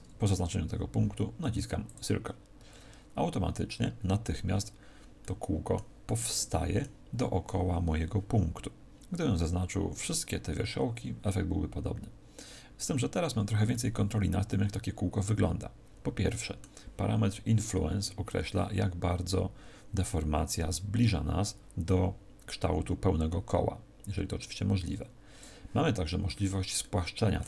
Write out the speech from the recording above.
Po zaznaczeniu tego punktu naciskam Circle. Automatycznie, natychmiast to kółko powstaje dookoła mojego punktu. Gdybym zaznaczył wszystkie te wierzchołki, efekt byłby podobny. Z tym, że teraz mam trochę więcej kontroli nad tym, jak takie kółko wygląda. Po pierwsze, parametr Influence określa, jak bardzo deformacja zbliża nas do kształtu pełnego koła, jeżeli to oczywiście możliwe. Mamy także możliwość spłaszczenia